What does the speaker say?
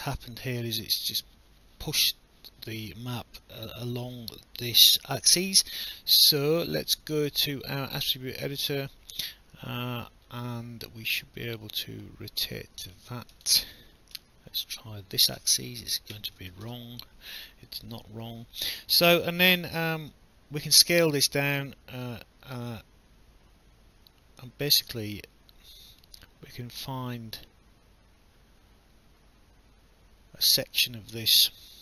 happened here is it's just pushed the map along this axis. So let's go to our attribute editor and we should be able to rotate that. Let's try this axis. It's going to be wrong. It's not wrong. So, and then we can scale this down and basically we can find a section of this